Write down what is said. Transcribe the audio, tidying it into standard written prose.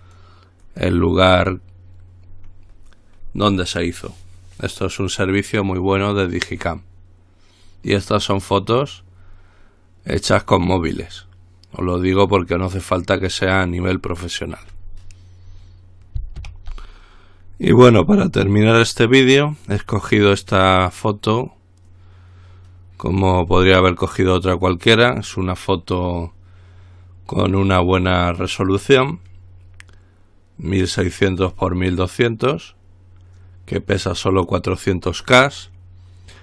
el lugar donde se hizo. Esto es un servicio muy bueno de Digicam. Y estas son fotos hechas con móviles. Os lo digo porque no hace falta que sea a nivel profesional. Y bueno, para terminar este vídeo he escogido esta foto como podría haber cogido otra cualquiera. Es una foto con una buena resolución, 1600 x 1200, que pesa solo 400K